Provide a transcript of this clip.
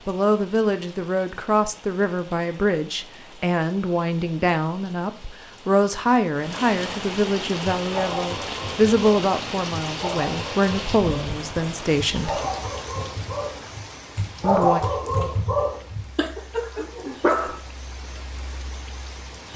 Below the village the road crossed the river by a bridge, and, winding down and up, rose higher and higher to the village of Valievo, visible about 4 miles away, where Napoleon was then stationed.